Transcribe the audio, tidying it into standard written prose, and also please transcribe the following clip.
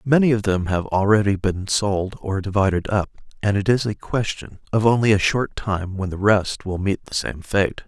Many of them have already been sold or divided up, and it is a question of only a short time when the rest will meet the same fate.